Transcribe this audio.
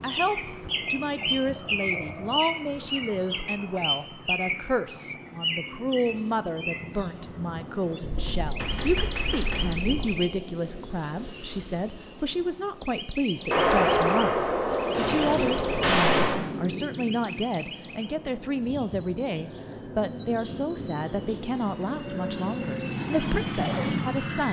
A health to my dearest lady, long may she live and well, but a curse on the cruel mother that burnt my golden shell." "You can speak, can you, you ridiculous crab?" she said, for she was not quite pleased at the crab's remarks. "The 2 others, are certainly not dead, and get their 3 meals every day, but they are so sad that they cannot last much longer. And the princess had a son